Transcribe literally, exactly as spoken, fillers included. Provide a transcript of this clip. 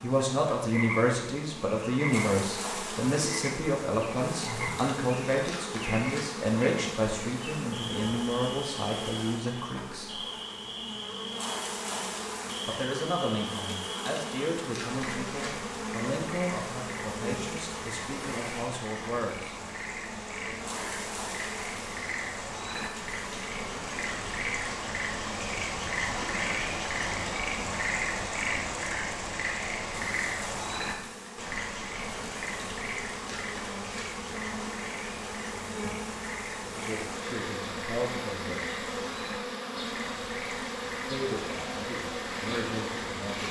He was not of the universities, but of the universe, the Mississippi of eloquence, uncultivated, stupendous, enriched by sweeping into the innumerable side bayous and creeks. But there is another Lincoln, as dear to the common people, the Lincoln of happy quotations, the speaker of household words.